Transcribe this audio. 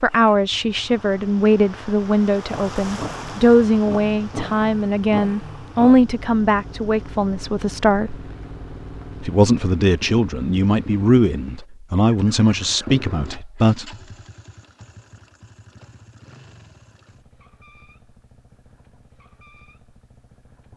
For hours she shivered and waited for the window to open, dozing away time and again, only to come back to wakefulness with a start. If it wasn't for the dear children, you might be ruined, and I wouldn't so much as speak about it, but...